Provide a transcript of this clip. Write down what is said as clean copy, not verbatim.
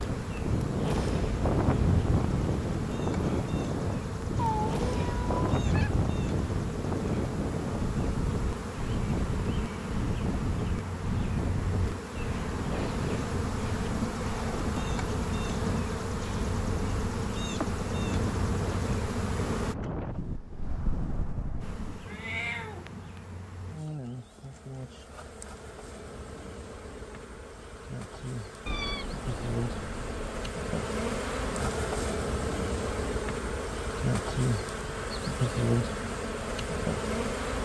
(no speech)